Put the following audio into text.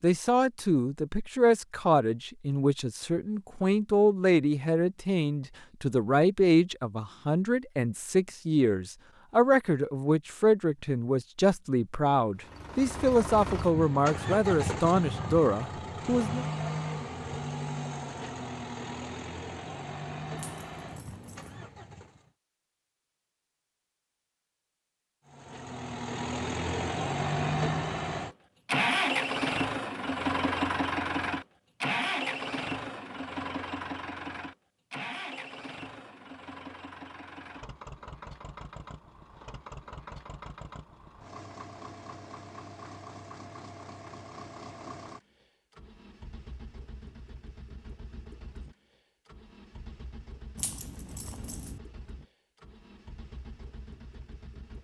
They saw, too, the picturesque cottage in which a certain quaint old lady had attained to the ripe age of 106 years, a record of which Fredericton was justly proud. These philosophical remarks rather astonished Dora, who was